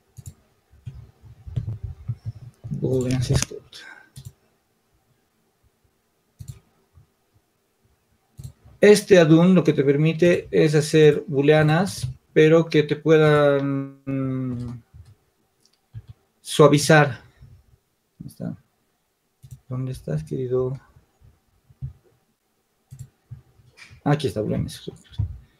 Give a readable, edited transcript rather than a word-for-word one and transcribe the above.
Boolean script. Este add-on lo que te permite es hacer booleanas, pero que te puedan suavizar. ¿Dónde estás, querido? Aquí está, boolean script.